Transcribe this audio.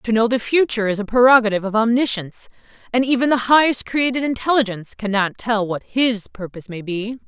To know the future is a prerogative of omniscience, and even the highest created intelligence cannot tell what his purpose may be.